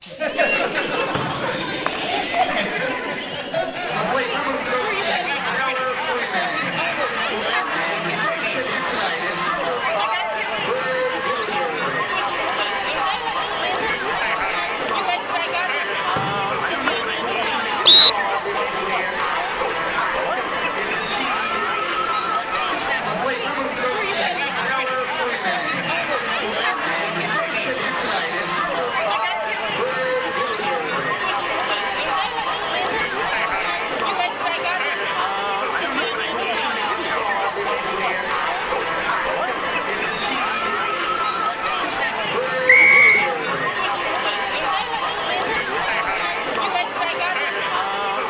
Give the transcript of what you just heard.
Wait, let me throw some color for you. And get excited for Bird Hilliard. Wait, let me throw some color for you. And get excited for Bird Hilliard. Bird Hilliard.